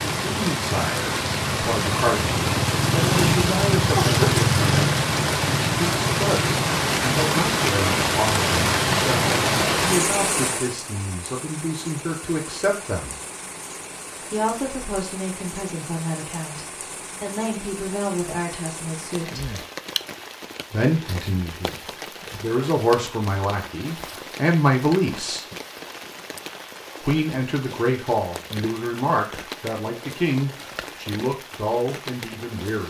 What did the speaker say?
inside or the cardinal. And the desire for everything is good, but not there on the following himself. He adopted this means of inducing her to accept them. He also proposed to make him presents on that account. At length he prevailed with Aretas in his suit. Then, continued he, there is a horse for my lackey, and my valise. Queen entered the great hall, and it was remarked that, like the king, she looked dull and even weary.